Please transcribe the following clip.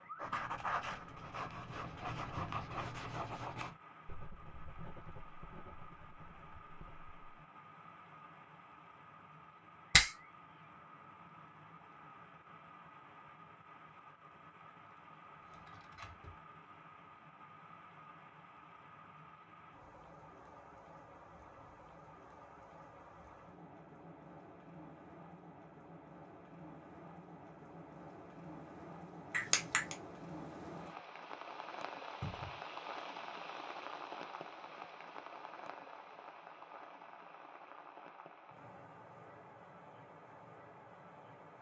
(no speech)